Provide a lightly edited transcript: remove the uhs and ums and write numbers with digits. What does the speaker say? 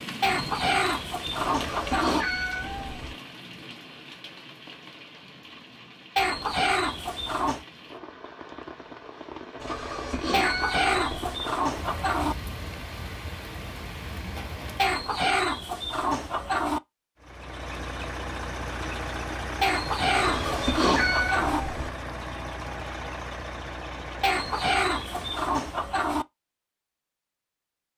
(no speech)